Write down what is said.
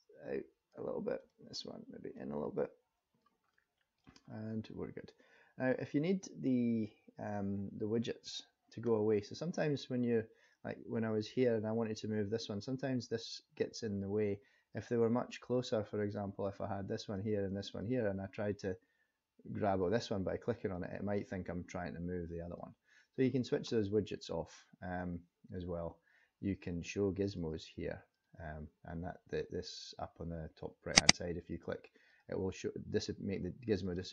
out a little bit. This one maybe in a little bit, and we're good. Now, if you need the widgets to go away, so sometimes when you, like when I was here and I wanted to move this one, sometimes this gets in the way. If they were much closer, for example, if I had this one here and this one here, and I tried to grab this one by clicking on it, it might think I'm trying to move the other one. So you can switch those widgets off as well. You can show gizmos here, and this up on the top right hand side, if you click, it will show, this would make the gizmo disappear.